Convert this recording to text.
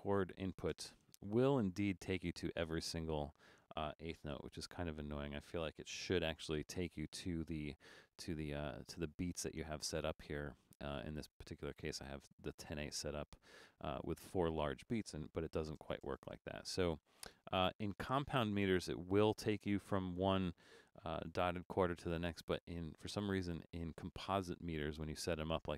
chord input will indeed take you to every single eighth note, which is kind of annoying. I feel like it should actually take you to the beats that you have set up here. In this particular case, I have the 10/8 set up with 4 large beats, but it doesn't quite work like that. So in compound meters, it will take you from one dotted quarter to the next, but for some reason in composite meters, when you set them up like